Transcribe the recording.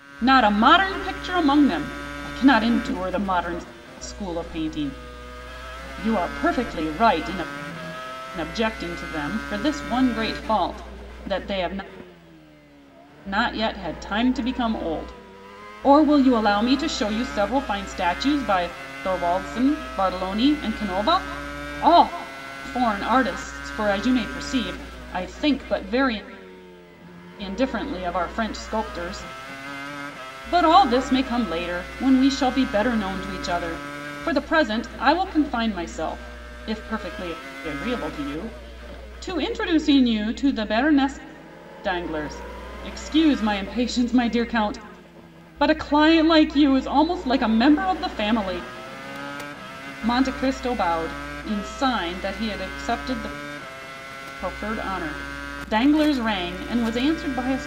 Not a modern picture among them. I cannot endure the modern school of painting. You are perfectly right in objecting to them for this one great fault, that they have not yet had time to become old. Or will you allow me to show you several fine statues by Thorwaldsen, Bartoloni, and Canova? All foreign artists, for as you may perceive, I think but very indifferently of our French sculptors. But all this may come later, when we shall be better known to each other. For the present, I will confine myself, if perfectly agreeable to you, to introducing you to the Baroness Danglars. Excuse my impatience, my dear Count, but a client like you is almost like a member of the family. Monte Cristo bowed, in sign that he had accepted the proffered honor. Danglars rang, and was answered by a